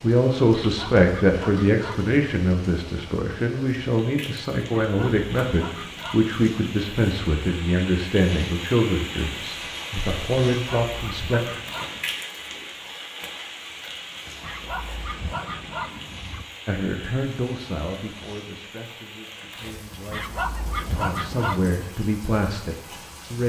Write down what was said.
We also suspect that for the explanation of this distortion, we shall need the psychoanalytic method, which we could dispense with in the understanding of children's dreams. The horrid Dr. Split. And returned docile before the stress of which became life found somewhere to be plastic.